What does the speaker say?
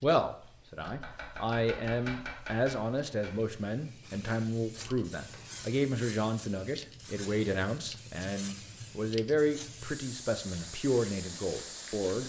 Well, said I am as honest as most men, and time will prove that. I gave Mr. Johns the nugget. It weighed an ounce, and was a very pretty specimen of pure native gold. Ford